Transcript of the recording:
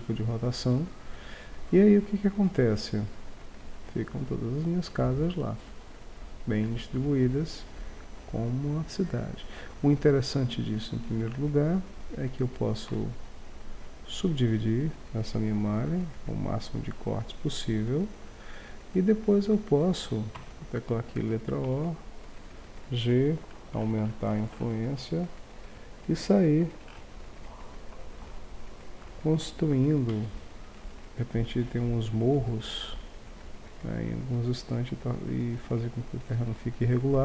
de rotação. E aí o que acontece? Ficam todas as minhas casas lá, bem distribuídas como uma cidade. O interessante disso, em primeiro lugar, é que eu posso subdividir essa minha malha com o máximo de cortes possível. E depois eu posso teclar aqui letra O, G, aumentar a influência e sair construindo. De repente tem uns morros, né, em alguns instantes, e fazer com que o terreno fique irregular.